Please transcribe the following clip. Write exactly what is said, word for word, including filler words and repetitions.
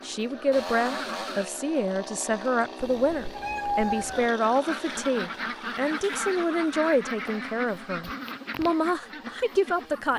she would get a breath of sea air to set her up for the winter and be spared all the fatigue, and Dixon would enjoy taking care of her. Mama, I give up the cotton.